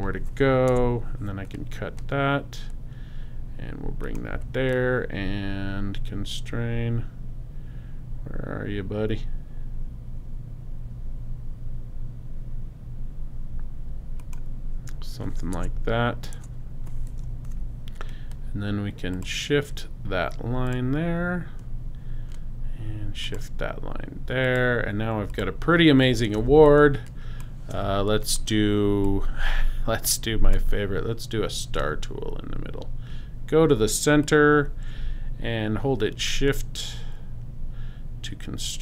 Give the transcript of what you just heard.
where to go, and then I can cut that, and we'll bring that there, and constrain. Where are you, buddy? Something like that. And then we can shift that line there, and shift that line there, and now I've got a pretty amazing award. Let's do my favorite. Let's do a star tool in the middle. Go to the center and hold it shift to constrain.